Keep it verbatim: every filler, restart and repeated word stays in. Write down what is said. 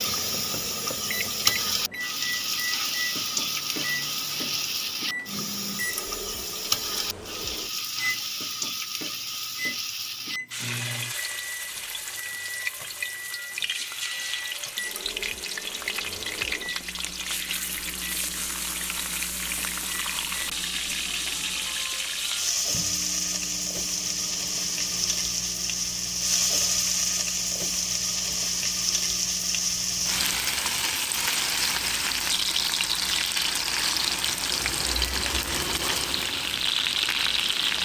(no speech)